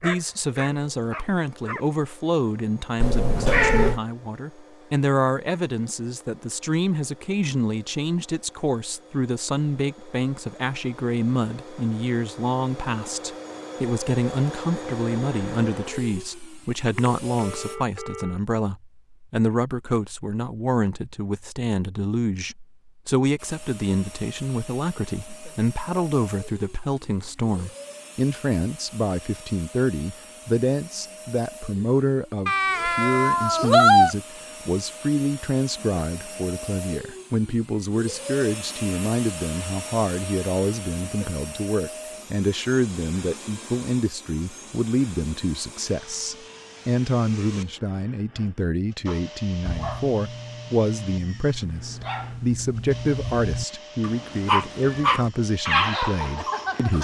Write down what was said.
These savannas are apparently overflowed in times of exceptional high water, and there are evidences that the stream has occasionally changed its course through the sun-baked banks of ashy gray mud in years long past. It was getting uncomfortably muddy under the trees, which had not long sufficed as an umbrella, and the rubber coats were not warranted to withstand a deluge. So we accepted the invitation with alacrity and paddled over through the pelting storm. In France, by 1530, the dance, that promoter of pure instrumental music, was freely transcribed for the clavier, when pupils were discouraged, he reminded them how hard he had always been compelled to work, and assured them that equal industry would lead them to success. Anton Rubinstein, 1830 to 1894, was the impressionist, the subjective artist who recreated every composition he played in his